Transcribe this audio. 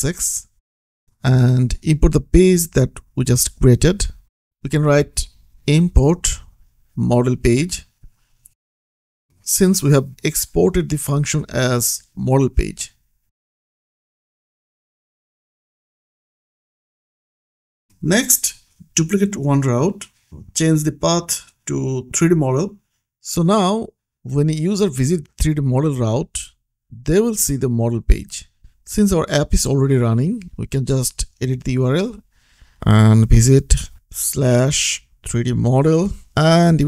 6 and import the page that we just created. We can write import model page, since we have exported the function as model page. Next, duplicate one route, change the path to 3D model. So now when a user visits 3D model route, they will see the model page. Since our app is already running, we can just edit the URL and visit /3D model, and